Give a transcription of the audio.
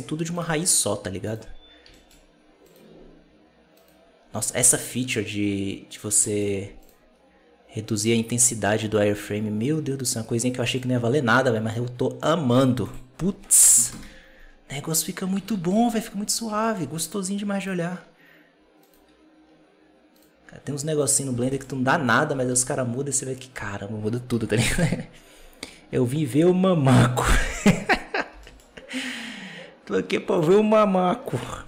tudo de uma raiz só, tá ligado? Nossa, essa feature de você reduzir a intensidade do wireframe, meu Deus do céu, uma coisinha que eu achei que não ia valer nada, véio, mas eu tô amando. Putz, o negócio fica muito bom, véio, fica muito suave, gostosinho demais de olhar. Cara, tem uns negocinhos no Blender que tu não dá nada, mas aí os caras mudam e você vê que, caramba, muda tudo, tá ligado? Eu vim ver o mamaco. Tô aqui pra ver o mamaco.